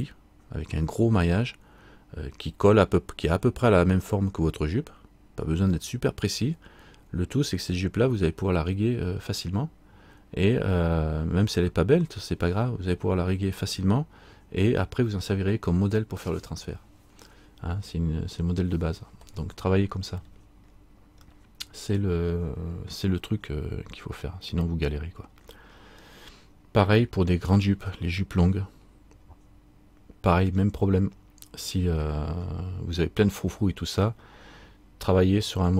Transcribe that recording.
avec un gros maillage qui colle qui a à peu près la même forme que votre jupe. Pas besoin d'être super précis. Le tout, c'est que cette jupe là, vous allez pouvoir la riguer facilement. Et même si elle n'est pas belle, c'est pas grave, vous allez pouvoir la riguer facilement. Et après, vous en servirez comme modèle pour faire le transfert. Hein, c'est le modèle de base. Donc travaillez comme ça. C'est le truc qu'il faut faire. Sinon, vous galérez, quoi. Pareil pour des grandes jupes, les jupes longues. Pareil, même problème. Si vous avez plein de froufrous et tout ça, travaillez sur un